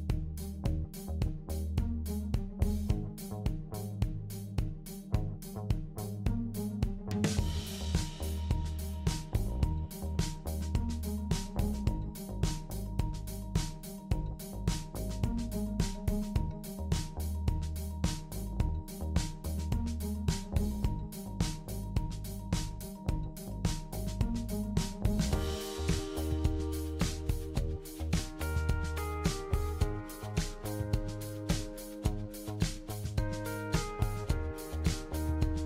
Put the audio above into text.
(no speech)